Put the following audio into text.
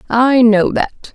I know that.